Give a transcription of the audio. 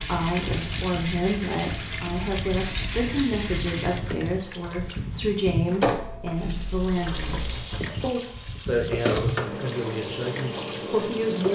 I inform him that I have left different messages upstairs for Sir James and the landlord. Oh, but, you know, I'm going to get a second. Well, he is